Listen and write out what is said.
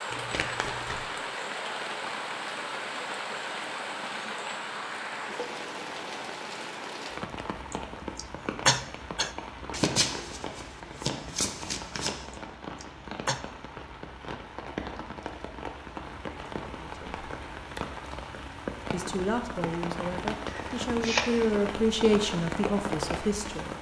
His two last volumes, however, show a clearer appreciation of the office of history.